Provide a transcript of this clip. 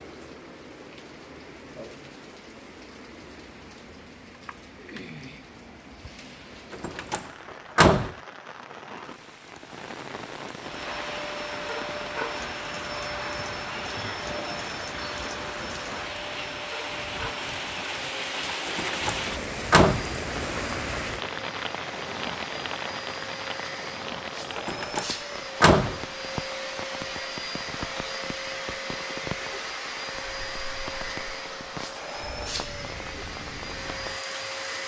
(no speech)